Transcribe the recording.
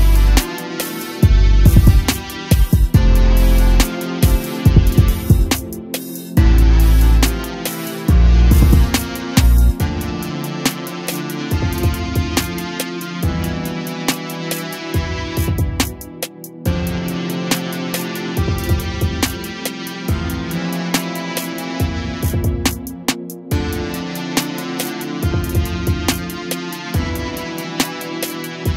(no speech)